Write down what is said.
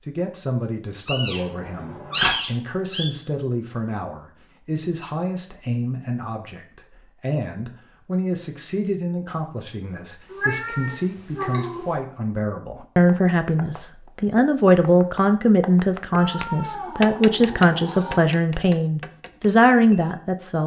To get somebody to stumble over him and curse him steadily for an hour is his highest aim and object, and when he has succeeded in accomplishing this, his conceit becomes quite unbearable. Yearn for happiness, the unavoidable concomitant of consciousness, that which is conscious of pleasure and pain, desiring that self